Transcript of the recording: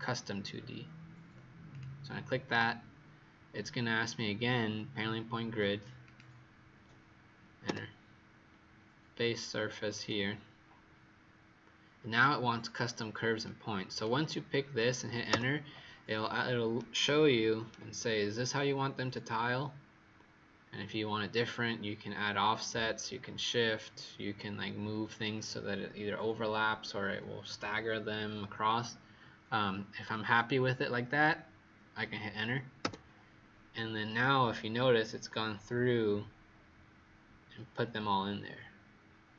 custom 2D. So I click that. It's going to ask me again, paneling point grid, enter, base surface here. And now it wants custom curves and points. So once you pick this and hit enter, it'll show you and say, is this how you want them to tile? And if you want it different, you can add offsets, you can shift, you can like move things so that it either overlaps or it will stagger them across. If I'm happy with it like that, I can hit enter. And then now if you notice, it's gone through and put them all in there.